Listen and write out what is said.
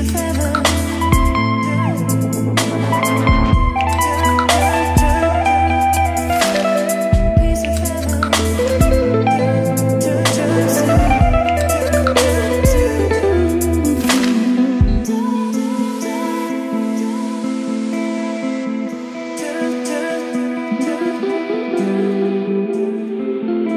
(no speech)